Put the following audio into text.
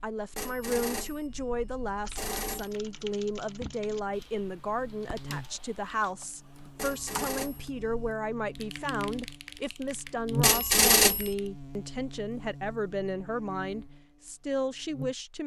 I left my room to enjoy the last sunny gleam of the daylight in the garden attached to the house, first telling Peter where I might be found if Miss Dunross wanted me. Intention had ever been in her mind, still she wished to